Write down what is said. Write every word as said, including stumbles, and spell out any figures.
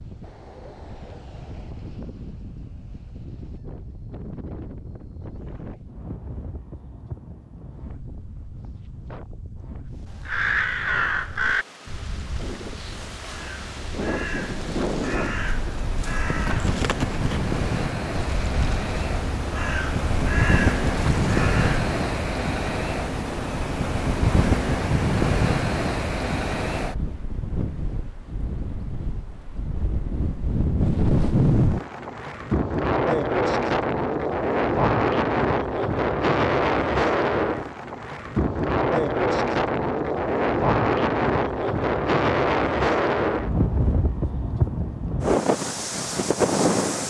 (no speech)